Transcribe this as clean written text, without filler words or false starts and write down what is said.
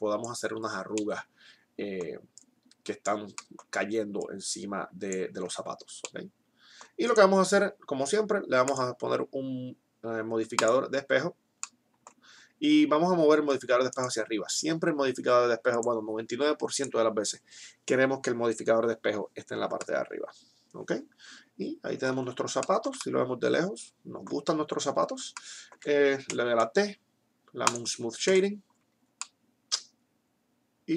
podamos hacer unas arrugas que están cayendo encima de los zapatos, ¿okay? Y lo que vamos a hacer, como siempre, le vamos a poner un modificador de espejo. Y vamos a mover el modificador de espejo hacia arriba. Siempre el modificador de espejo, bueno, 99% de las veces queremos que el modificador de espejo esté en la parte de arriba. ¿Ok? Y ahí tenemos nuestros zapatos. Si lo vemos de lejos, nos gustan nuestros zapatos. Le doy a la T, le damos un smooth shading.